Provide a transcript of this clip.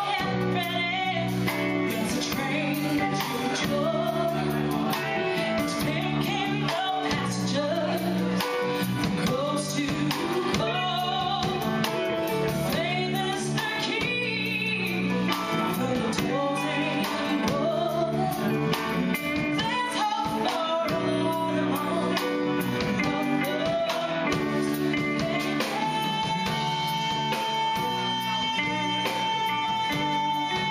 (no speech)